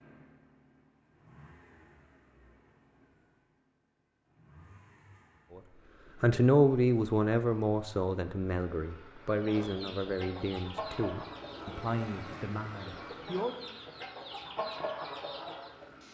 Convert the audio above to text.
And to nobody was one ever more so than to Melbury, by reason of her very dearness too, applying the man.